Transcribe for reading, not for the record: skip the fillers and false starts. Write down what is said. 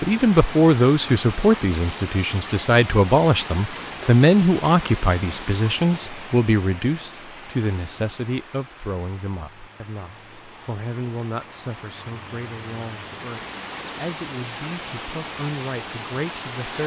But even before those who support these institutions decide to abolish them, the men who occupy these positions will be reduced to the necessity of throwing them up. For heaven will not suffer so great a wrong for earth, as it would be to pluck unripe the grapes of the